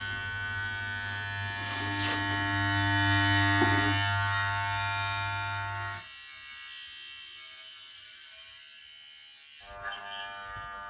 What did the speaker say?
(no speech)